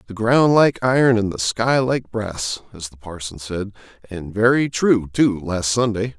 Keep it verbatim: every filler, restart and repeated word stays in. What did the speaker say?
"The ground like iron and the sky like brass," as the parson said, and very true, too, last Sunday.